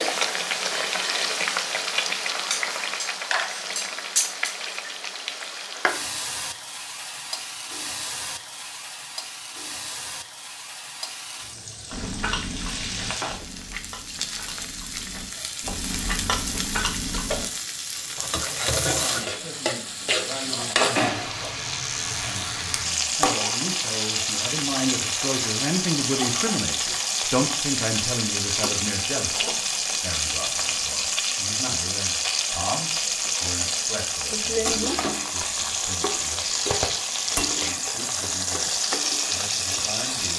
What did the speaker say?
Have in mind that disclosure is anything that would incriminate you. Don't think I'm telling you this out of mere jealousy. Karen Brock, of course. He's not here then. Tom, you're in a sweat for it.